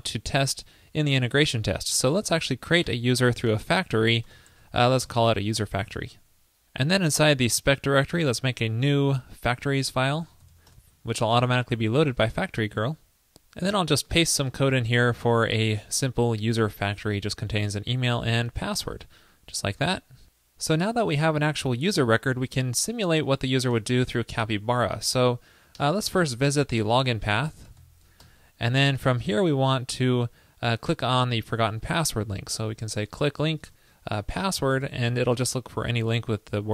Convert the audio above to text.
to test in the integration test. So let's actually create a user through a factory. Let's call it a user factory. And then inside the spec directory, let's make a new factories file, which will automatically be loaded by Factory Girl. And then I'll just paste some code in here for a simple user factory. It just contains an email and password, just like that. So now that we have an actual user record, we can simulate what the user would do through Capybara. So let's first visit the login path. And then from here, we want to click on the forgotten password link. So we can say click link password, and it'll just look for any link with the word